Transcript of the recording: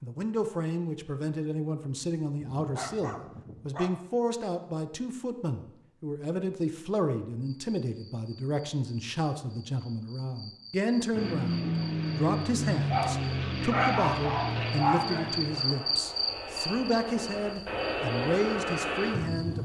The window frame, which prevented anyone from sitting on the outer sill, was being forced out by 2 footmen, who were evidently flurried and intimidated by the directions and shouts of the gentlemen around. Again turned round, dropped his hands, took the bottle, and lifted it to his lips, threw back his head, and raised his free hand to